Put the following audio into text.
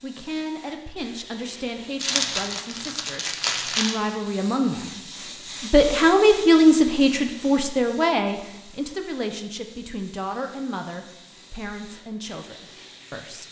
We can, at a pinch, understand hatred of brothers and sisters, and rivalry among them. But how may feelings of hatred force their way into the relationship between daughter and mother, parents and children? First,